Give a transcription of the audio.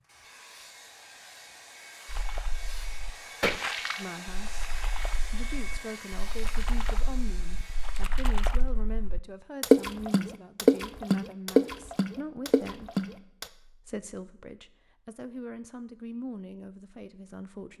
Madhouse. The Duke spoken of is the Duke of Omnium, and Phineas well remembered to have heard some news about the Duke and Madame Max. Not with them, said Silverbridge, as though he were in some degree mourning over the fate of his unfortunate